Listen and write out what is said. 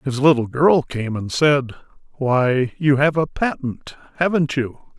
His little girl came and said, "Why, you have a patent, haven't you?"